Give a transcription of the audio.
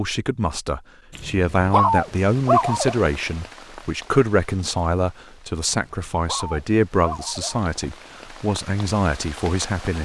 she could muster, she avowed that the only consideration which could reconcile her to the sacrifice of her dear brother's society was anxiety for his happiness.